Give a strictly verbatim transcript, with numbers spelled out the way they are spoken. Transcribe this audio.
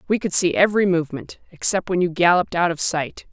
We could see every movement, except when you galloped out of sight.